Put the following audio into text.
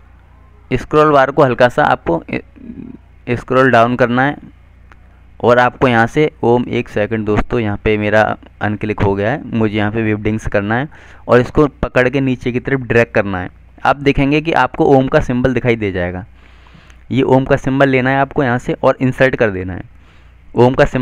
Scroll बार को हल्का सा आपको स्क्रॉल डाउन करना है और आपको यहाँ से ओम 1 सेकंड दोस्तों, यहाँ पे मेरा अनक्लिक हो गया है, मुझे यहाँ पे वेबडिंग्स करना है और इसको पकड़ के नीचे की तरफ ड्रैग करना है। आप देखेंगे कि आपको ओम का सिंबल दिखाई दे जाएगा। ये ओम का सिंबल लेना है आपको यहाँ से और इंसर्ट कर देना है। ओम का